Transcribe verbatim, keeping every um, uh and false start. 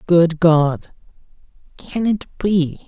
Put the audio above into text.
Good God. Can it be?